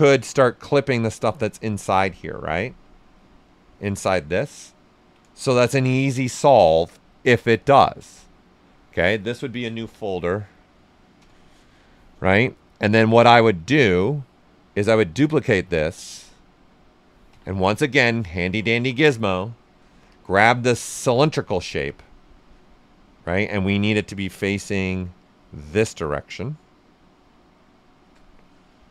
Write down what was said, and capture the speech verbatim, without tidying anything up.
could start clipping the stuff that's inside here, right? Inside this. So that's an easy solve if it does. Okay, this would be a new folder, right? And then what I would do is I would duplicate this. And once again, handy dandy gizmo, grab the cylindrical shape, right? And we need it to be facing this direction.